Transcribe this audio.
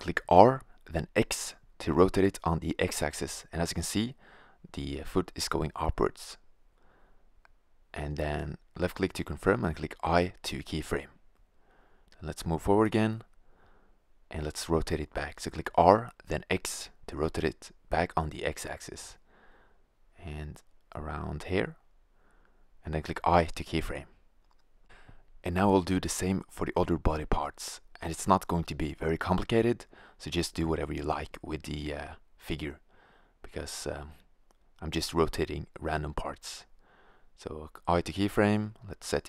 click R, then X to rotate it on the X-axis. And as you can see, the foot is going upwards. And then left click to confirm and click I to keyframe. And let's move forward again and let's rotate it back. So click R, then X to rotate it back on the X-axis and around here, and then click I to keyframe. And now we'll do the same for the other body parts, and it's not going to be very complicated, so just do whatever you like with the figure, because I'm just rotating random parts. So I to keyframe, let's set